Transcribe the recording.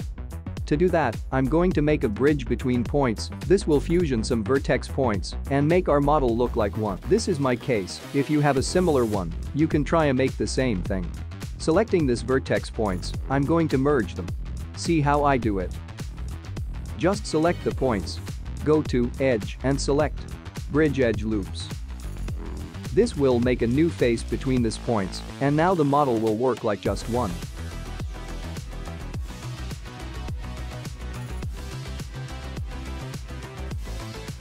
To do that, I'm going to make a bridge between points. This will fusion some vertex points and make our model look like one. This is my case. If you have a similar one, you can try and make the same thing. Selecting this vertex points, I'm going to merge them. See how I do it. Just select the points. Go to Edge and select Bridge Edge Loops. This will make a new face between these points, and now the model will work like just one.